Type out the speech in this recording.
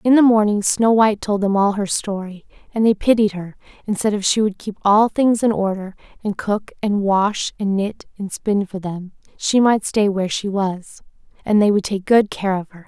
In the morning, Snow White told them all her story, and they pitied her, and said if she would keep all things in order, and cook and wash and knit and spin for them, she might stay where she was, and they would take good care of her.